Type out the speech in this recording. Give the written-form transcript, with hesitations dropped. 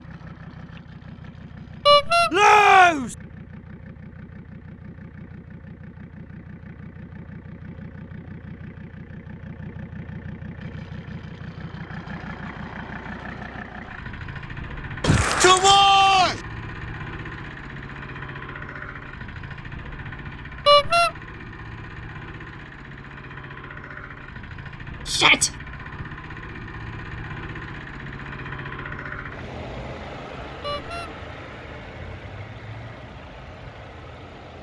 Loose! Come on! Shit!